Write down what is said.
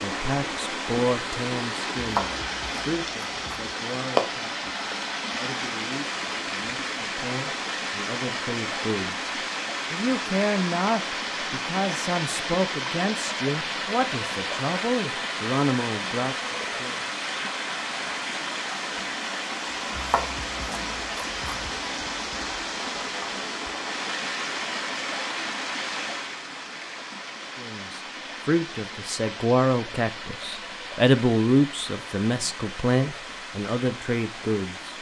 Export Tam Skin. You care not, because some spoke against you. What is the trouble? Geronimo brought fruit of the saguaro cactus, edible roots of the mescal plant, and other trade goods.